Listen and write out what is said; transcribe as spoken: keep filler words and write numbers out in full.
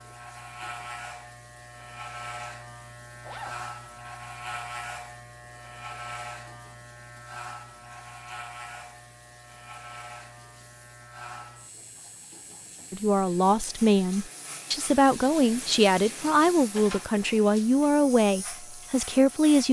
You are a lost man. Just about going, she added, for I will rule the country while you are away, as carefully as you